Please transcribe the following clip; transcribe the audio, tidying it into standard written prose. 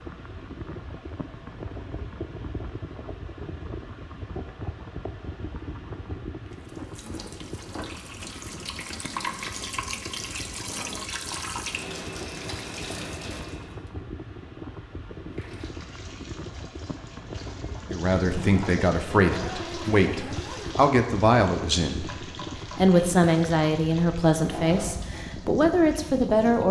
Rather think they got afraid of it. Wait, I'll get the vial that was in. And with some anxiety in her pleasant face, but whether it's for the better or